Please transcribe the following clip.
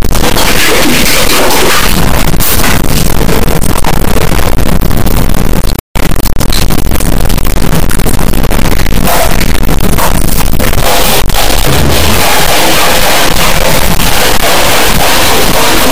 (no speech)